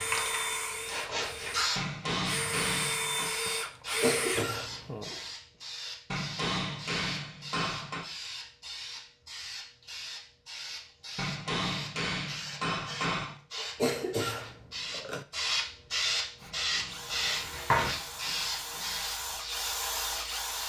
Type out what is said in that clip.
(no speech)